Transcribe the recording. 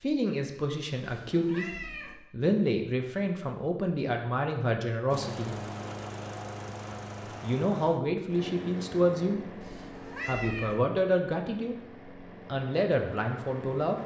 feeling his position acutely, Linley refrained from openly admiring her generosity. You know how gratefully she feels towards you? Have you perverted her gratitude and led her blindfold to love?